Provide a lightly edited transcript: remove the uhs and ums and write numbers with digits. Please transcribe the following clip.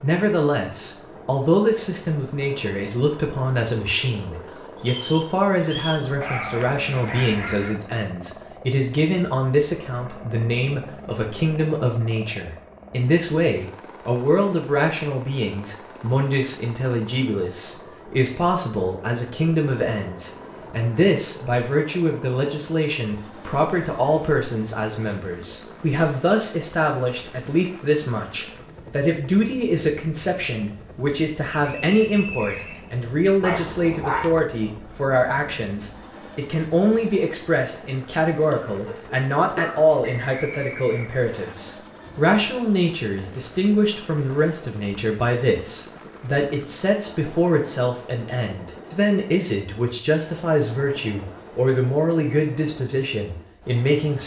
Nevertheless, although this system of nature is looked upon as a machine, yet so far as it has reference to rational beings as its ends, it is given on this account the name of a kingdom of nature. In this way, a world of rational beings, mundus intelligibilis, is possible as a kingdom of ends, and this by virtue of the legislation proper to all persons as members. We have thus established at least this much, that if duty is a conception which is to have any import and real legislative authority for our actions, it can only be expressed in categorical and not at all in hypothetical imperatives. Rational nature is distinguished from the rest of nature by this, that it sets before itself an end. Then is it which justifies virtue or the morally good disposition in making